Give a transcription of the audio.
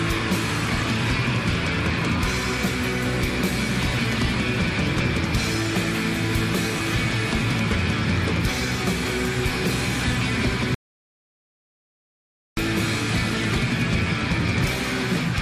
(no speech)